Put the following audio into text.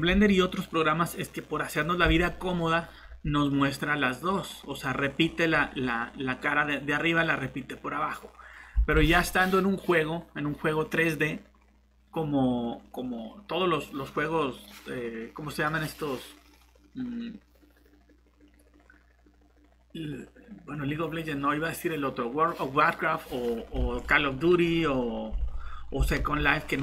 Blender y otros programas es que por hacernos la vida cómoda nos muestra las dos, o sea, repite la cara de arriba, la repite por abajo. Pero ya estando en un juego 3D, como todos los juegos, ¿cómo se llaman estos? Bueno, League of Legends no, iba a decir el otro, World of Warcraft o Call of Duty o Second Life, que